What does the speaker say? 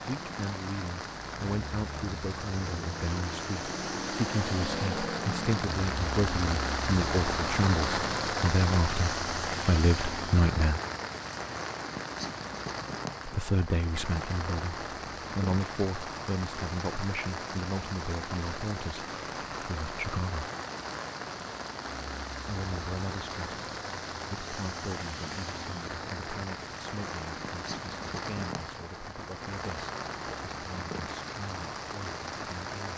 weak and bleeding, and went out through the broken window of the main street, seeking to escape instinctively and brokenly from the awful chambers, and thereafter I lived nightmare. The third day we spent in the building, and on the fourth, Ernest having got permission and an automobile from the reporters, we left Chicago. I remember another street, its carved buildings on either side, and the panic that smote me in the face was that again I saw the people of the abyss, this time in a stream of horrible, clean air.